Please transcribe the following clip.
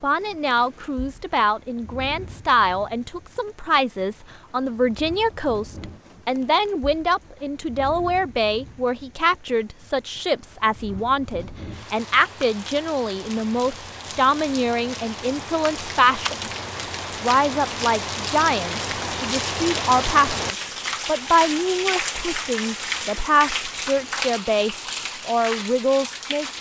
Bonnet now cruised about in grand style and took some prizes on the Virginia coast, and then went up into Delaware Bay, where he captured such ships as he wanted and acted generally in the most domineering and insolent fashion. Rise up like giants to dispute our passage, but by numerous twistings the path skirts their base or wriggles snake